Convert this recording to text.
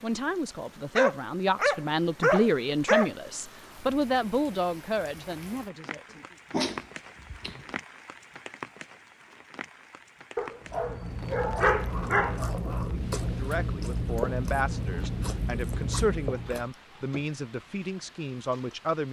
When time was called for the third round, the Oxford man looked bleary and tremulous, but with that bulldog courage that never deserts him. Directly with foreign ambassadors and of concerting with them the means of defeating schemes on which other